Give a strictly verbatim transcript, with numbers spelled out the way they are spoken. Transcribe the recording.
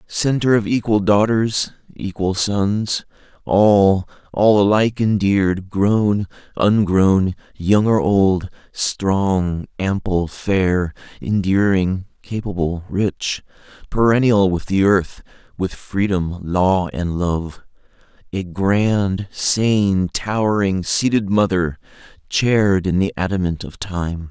Center of equal daughters, equal sons, all, all alike endeared, grown, ungrown, young or old, strong, ample, fair, enduring, capable, rich, perennial with the earth, with freedom, law, and love. A grand, sane, towering, seated mother, chaired in the adamant of time.